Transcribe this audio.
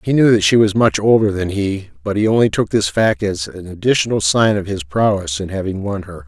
He knew that she was much older than he, but he only took this fact as an additional sign of his prowess in having won her.